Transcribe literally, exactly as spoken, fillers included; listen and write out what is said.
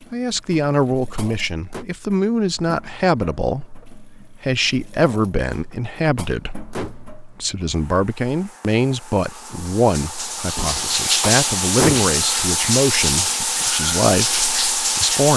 I ask the Honor Roll Commission, if the moon is not habitable, has she ever been inhabited? Citizen Barbicane remains but one hypothesis, that of a living race to which motion, which is life, is foreign.